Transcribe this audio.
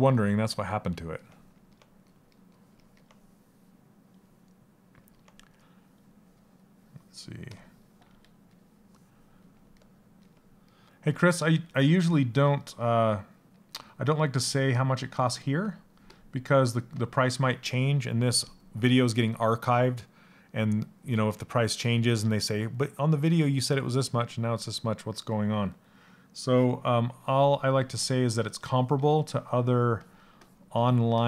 wondering, that's what happened to it. Let's see. Hey Chris, I usually don't I don't like to say how much it costs here because the price might change and this video is getting archived, and you know, if the price changes and they say, but on the video you said it was this much and now it's this much, what's going on? So all I like to say is that it's comparable to other online